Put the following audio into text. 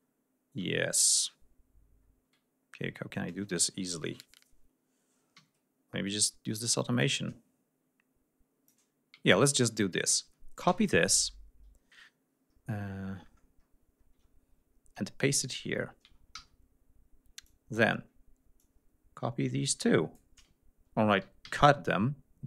Yes. Okay, how can I do this easily? Maybe just use this automation. Yeah, let's just do this. Copy this and paste it here. Then copy these two. All right, cut them.